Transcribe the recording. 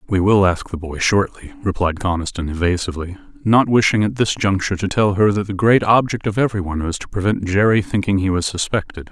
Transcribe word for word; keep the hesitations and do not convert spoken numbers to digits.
"We will ask the boy shortly," replied Coniston evasively, not wishing at this juncture to tell her that the great object of everyone was to prevent Jerry thinking he was suspected.